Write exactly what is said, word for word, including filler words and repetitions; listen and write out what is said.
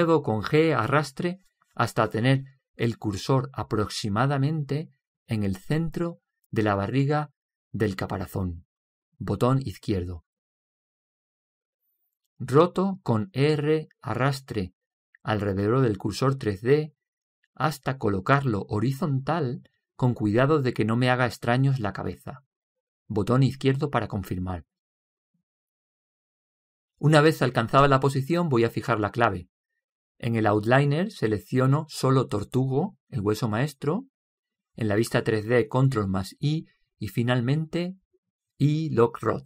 luego con G arrastre hasta tener el cursor aproximadamente en el centro de la barriga del caparazón. Botón izquierdo. Roto con R arrastre alrededor del cursor tres D hasta colocarlo horizontal con cuidado de que no me haga extraños la cabeza. Botón izquierdo para confirmar. Una vez alcanzada la posición voy a fijar la clave. En el outliner selecciono solo Tortugo, el hueso maestro. En la vista tres D control más I y finalmente I Lock Rod.